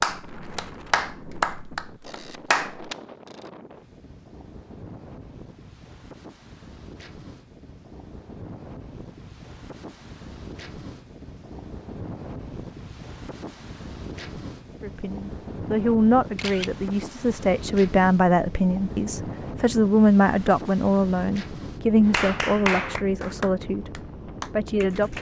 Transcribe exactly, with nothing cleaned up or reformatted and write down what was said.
Opinion, though he will not agree that the Eustace estate shall be bound by that opinion, such as a woman might adopt when all alone, giving herself all the luxuries of solitude. But she'd adopt